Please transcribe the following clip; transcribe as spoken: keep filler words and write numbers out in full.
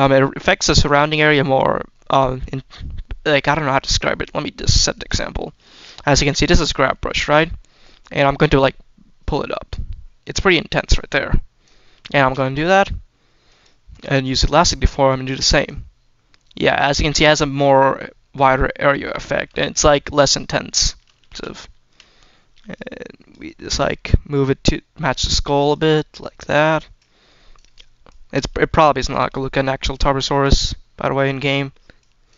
Um, it affects the surrounding area more. Uh, in, like I don't know how to describe it. Let me just set an example. As you can see, this is grab brush, right? And I'm going to like pull it up. It's pretty intense right there. And I'm going to do that and use elastic deform and do the same. Yeah, as you can see, it has a more wider area effect, and it's like less intense. So, and we just like move it to match the skull a bit, like that. It's it probably is not going to look at an actual Tarbosaurus, by the way, in game.